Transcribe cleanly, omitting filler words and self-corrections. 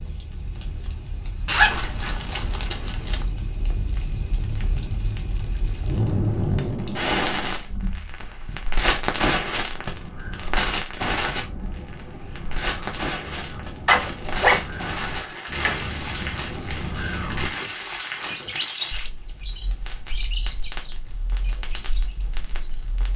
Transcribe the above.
(no speech)